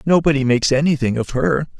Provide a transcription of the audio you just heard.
Nobody makes anything of her.